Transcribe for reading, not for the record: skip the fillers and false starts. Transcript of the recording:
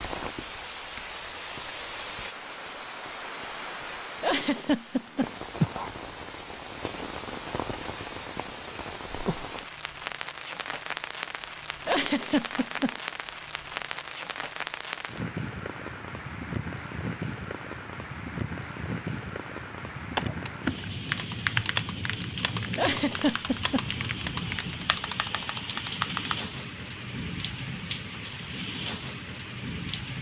(no speech)